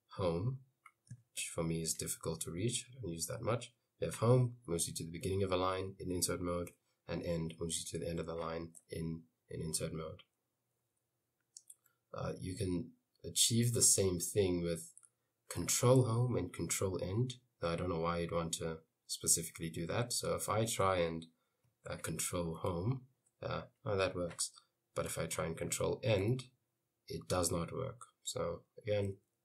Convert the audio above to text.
home, which for me is difficult to reach. I don't use that much. We have home, moves you to the beginning of a line in insert mode, and end moves you to the end of the line in insert mode. You can achieve the same thing with control home and control end. I don't know why you'd want to specifically do that. So if I try and control home, that works. But if I try and control end, it does not work. So again,